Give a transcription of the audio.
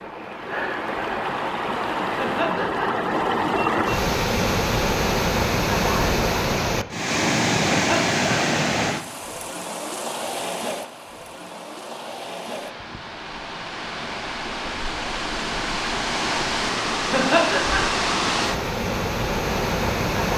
(no speech)